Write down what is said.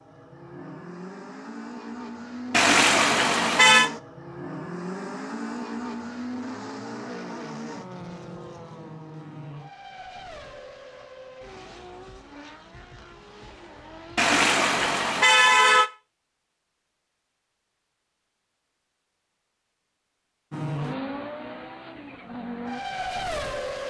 (no speech)